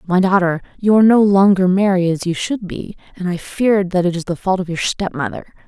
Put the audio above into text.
My daughter, you are no longer merry as you should be, and I feared that it is the fault of your stepmother.